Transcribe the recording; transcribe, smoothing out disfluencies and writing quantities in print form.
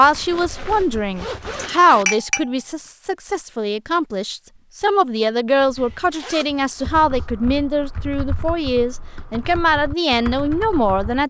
While she was wondering how this could be successfully accomplished, some of the other girls were cogitating as to how they could meander through the 4 years and come out at the end knowing no more than at